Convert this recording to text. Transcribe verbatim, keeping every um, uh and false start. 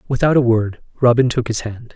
Without a word, Robin took his hand.